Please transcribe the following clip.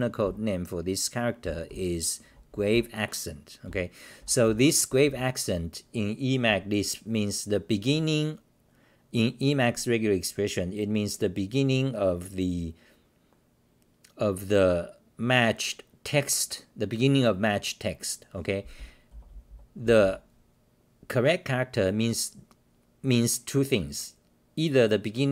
Unicode name for this character is grave accent. Okay, so this grave accent in Emacs, this means the beginning. In Emacs regular expression, it means the beginning of the matched text, the beginning of matched text. Okay, the correct character means two things: either the beginning